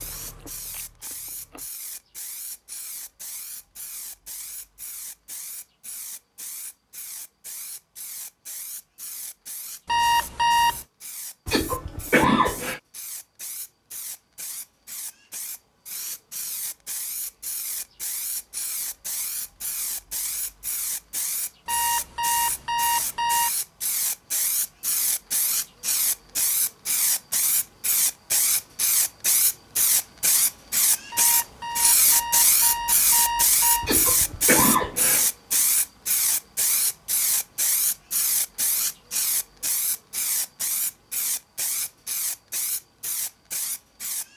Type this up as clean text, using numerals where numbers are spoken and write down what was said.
(no speech)